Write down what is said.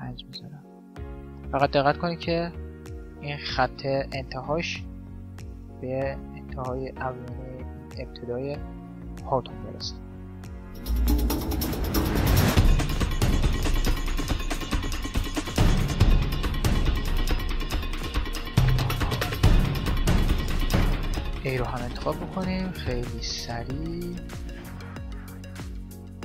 5 میذارم. فقط دقت کنید که این خط انتهاش به انتهای ابتدای هاتون برسه. ای رو هم انتخاب بکنیم خیلی سریع.